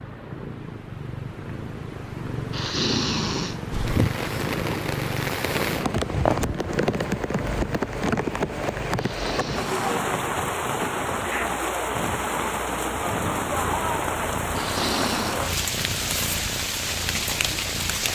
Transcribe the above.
(no speech)